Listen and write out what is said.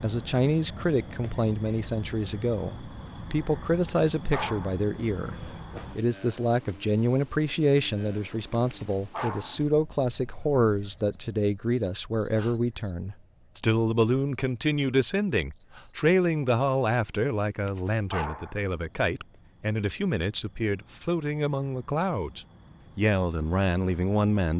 As a Chinese critic complained many centuries ago, people criticize a picture by their ear. It is this lack of genuine appreciation that is responsible for the pseudo-classic horrors that today greet us wherever we turn. Still the balloon continued ascending, trailing the hull after like a lantern at the tail of a kite, and in a few minutes appeared floating among the clouds. Yelled and ran, leaving one man